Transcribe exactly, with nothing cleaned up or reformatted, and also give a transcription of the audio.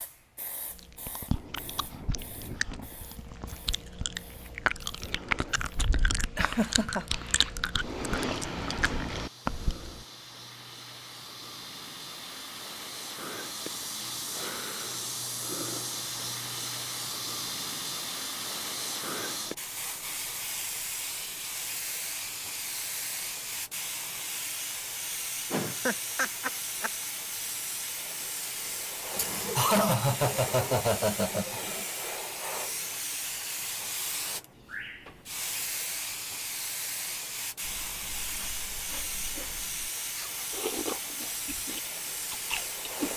(no speech)